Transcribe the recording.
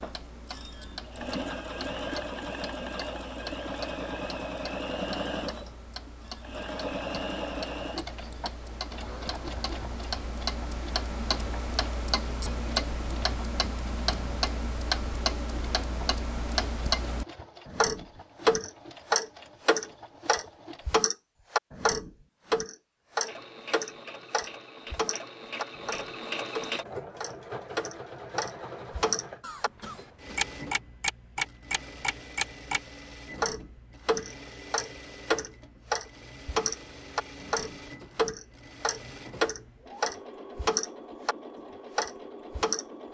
(no speech)